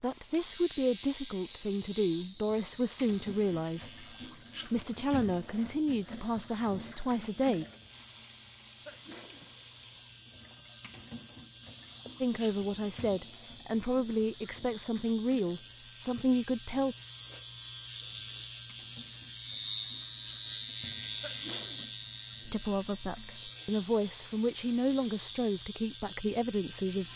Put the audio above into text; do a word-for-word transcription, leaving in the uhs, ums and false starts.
That this would be a difficult thing to do, Doris was soon to realise. Mister Challoner continued to pass the house twice a day. Think over what I said, and probably expect something real, something you could tell. Tipple of a book. In a voice from which he no longer strove to keep back the evidences of